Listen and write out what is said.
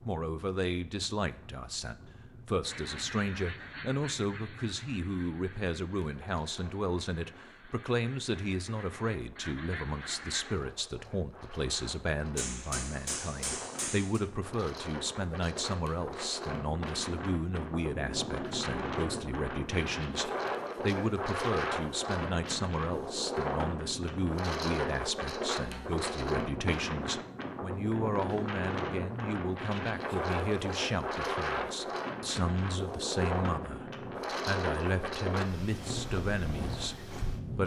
Moreover, they disliked Arsène, first as a stranger, and also because he who repairs a ruined house and dwells in it proclaims that he is not afraid to live amongst the spirits that haunt the places abandoned by mankind. They would have preferred to spend the night somewhere else than on this lagoon of weird aspects and ghostly reputations. They would have preferred to spend the night somewhere else than on this lagoon of weird aspects and ghostly reputations. When you are a whole man again, you will come back with me here to shout the friends, sons of the same mother. And I left him in the midst of enemies.